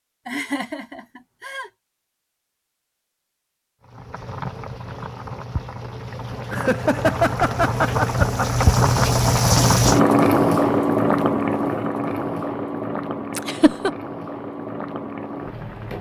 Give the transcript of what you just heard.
(no speech)